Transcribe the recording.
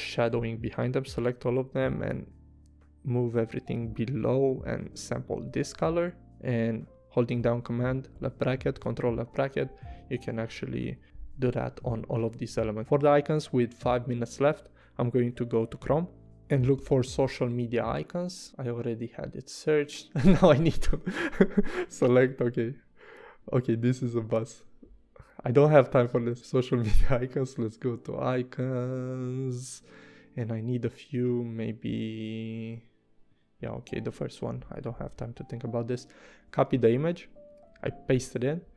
shadowing behind them, select all of them and move everything below and sample this color, and holding down command left bracket, control left bracket, you can actually do that on all of these elements. For the icons, with 5 minutes left, I'm going to go to Chrome and look for social media icons. I already had it searched. Now I need to select, okay, this is a bus. I don't have time for the social media icons. Let's go to icons, and I need a few, maybe, yeah, okay, the first one. I don't have time to think about this. Copy the image, I paste it in,